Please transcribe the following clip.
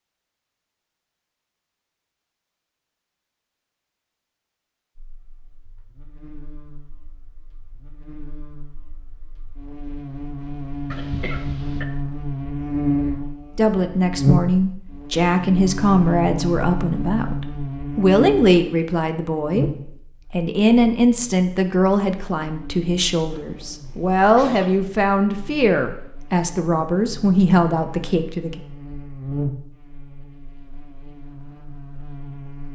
Doublet next morning, Jack and his comrades were up and about. "Willingly," replied the boy, and in an instant the girl had climbed to his shoulders. "Well, have you found Fear?" asked the robbers when he held out the cake to the king.